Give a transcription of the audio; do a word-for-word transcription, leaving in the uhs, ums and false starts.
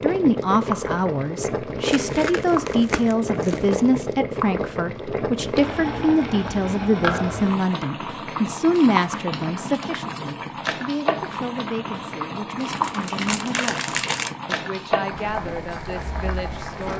During the office hours, she studied those details of the business at Frankfort which differed from the details of the business in London, and soon mastered them sufficiently to be able to fill the vacancy which Mr. Engelman had left. "Which I gathered of this village story?"